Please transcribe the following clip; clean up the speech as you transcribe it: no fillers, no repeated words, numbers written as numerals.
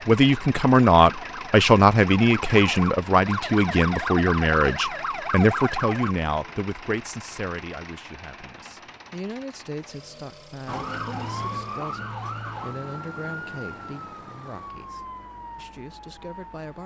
Whether you can come or not, I shall not have any occasion of writing to you again before your marriage, and therefore tell you now that with great sincerity I wish you happiness. The United States had stockpiled 26 dozen in an underground cave deep in the Rockies. Fish juice discovered by a